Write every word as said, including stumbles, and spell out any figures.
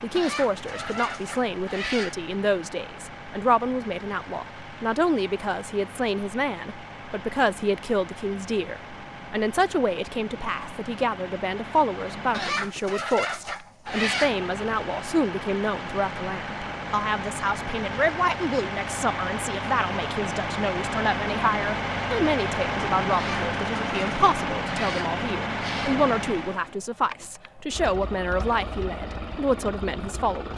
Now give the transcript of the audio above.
The king's foresters could not be slain with impunity in those days, and Robin was made an outlaw, not only because he had slain his man, but because he had killed the king's deer. And in such a way it came to pass that he gathered a band of followers about him in Sherwood Forest, and his fame as an outlaw soon became known throughout the land. I'll have this house painted red, white, and blue next summer and see if that'll make his Dutch nose turn up any higher. There are many tales about Robin Hood that it would be impossible to tell them all here, and one or two will have to suffice to show what manner of life he led, and what sort of men his followers